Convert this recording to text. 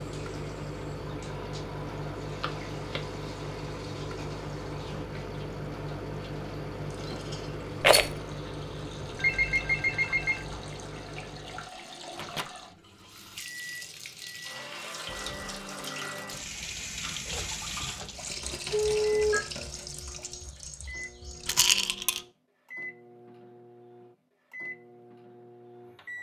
(no speech)